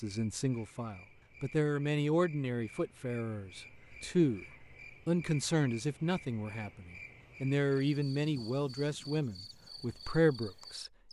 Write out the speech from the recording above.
is in single file, but there are many ordinary footfarers, too, unconcerned as if nothing were happening, and there are even many well-dressed women with prayer books